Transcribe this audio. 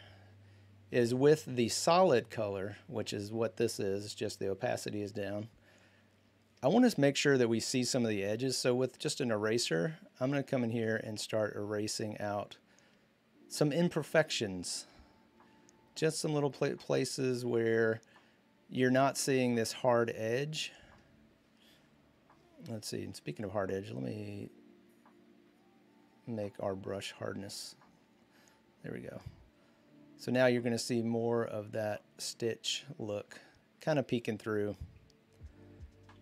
is with the solid color, which is what this is, just the opacity is down. I want to make sure that we see some of the edges. So with just an eraser, I'm going to come in here and start erasing out some imperfections. Just some little places where you're not seeing this hard edge. Let's see, and speaking of hard edge, let me make our brush hardness. There we go. So now you're going to see more of that stitch look kind of peeking through.